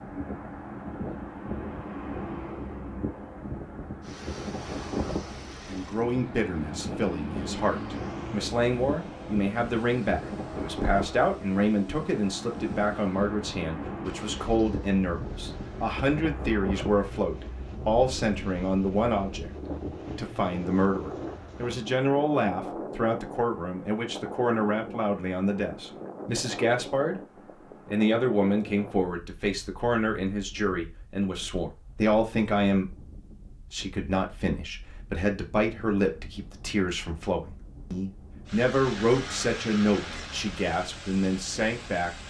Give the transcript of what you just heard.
And growing bitterness filling his heart. Miss Langmore, you may have the ring back. It was passed out, and Raymond took it and slipped it back on Margaret's hand, which was cold and nervous. 100 theories were afloat, all centering on the one object, to find the murderer. There was a general laugh throughout the courtroom, at which the coroner rapped loudly on the desk. Mrs. Gaspard and the other woman came forward to face the coroner and his jury and was sworn. They all think I am... She could not finish, but had to bite her lip to keep the tears from flowing. He never wrote such a note, she gasped, and then sank back